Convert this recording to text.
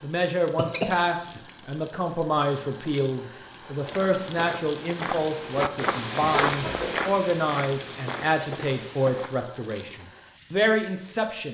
The measure, once passed and the compromise repealed, the first natural impulse was to combine, organize, and agitate for its restoration. The very inception